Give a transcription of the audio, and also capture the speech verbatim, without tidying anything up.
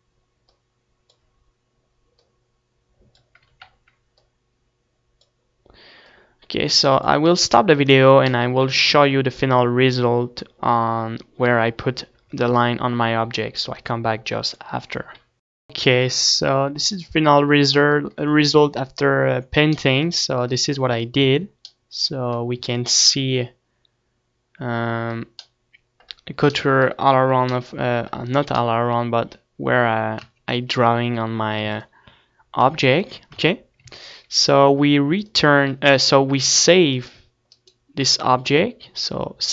Okay, so I will stop the video and I will show you the final result on where I put the line on my object. So I come back just after. Okay, so this is final result result after uh, painting. So this is what I did. So we can see um, a contour all around of uh, not all around, but where uh, I drawing on my uh, object. Okay. So we return, uh, so we save this object. So